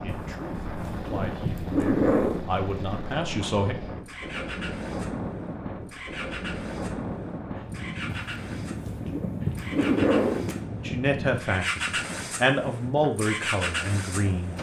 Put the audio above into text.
In truth, replied he, I would not pass you so. Ginetta fashion, and of mulberry color and green.